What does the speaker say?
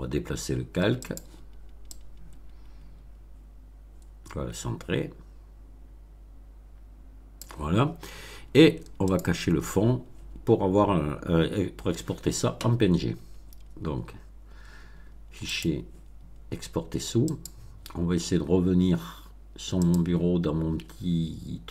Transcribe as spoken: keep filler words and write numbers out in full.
On va déplacer le calque. On va le centrer. Voilà. Et on va cacher le fond pour, avoir un, euh, pour exporter ça en P N G. Donc, fichier exporter sous. On va essayer de revenir sur mon bureau dans mon petit